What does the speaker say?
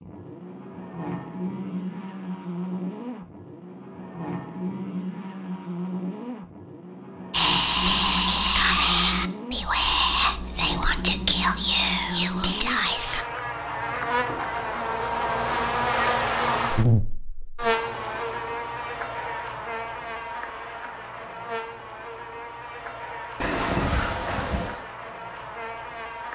Enemies coming. Beware. They want to kill you. You will die soon.